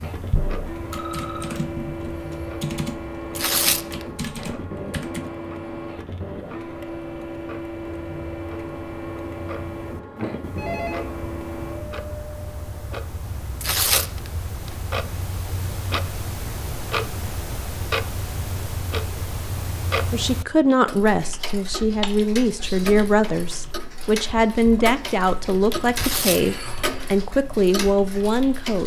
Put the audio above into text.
For she could not rest till she had released her dear brothers, which had been decked out to look like the cave, and quickly wove one coat